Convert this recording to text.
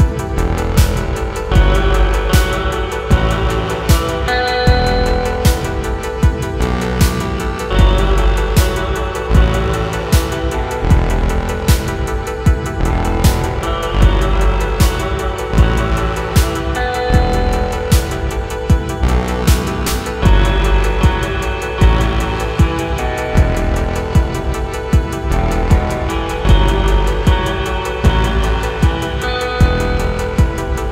(no speech)